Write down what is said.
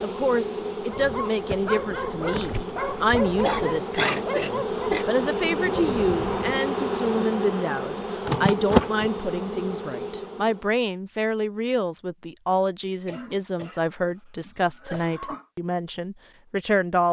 Of course, it doesn't make any difference to me. I'm used to this kind of thing. But as a favor to you and to Suleiman bin Daud, I don't mind putting things right. My brain fairly reels with the ologies and isms I've heard discussed tonight, you mention, returned Doll.